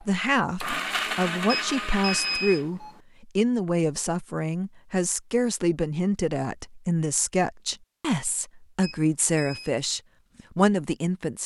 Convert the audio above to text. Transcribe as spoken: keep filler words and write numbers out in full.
The half of what she passed through in the way of suffering has scarcely been hinted at in this sketch. Yes, agreed Sarah Fish, one of the infant